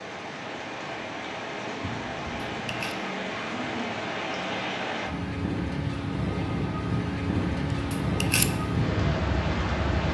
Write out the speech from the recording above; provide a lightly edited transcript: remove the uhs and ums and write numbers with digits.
(no speech)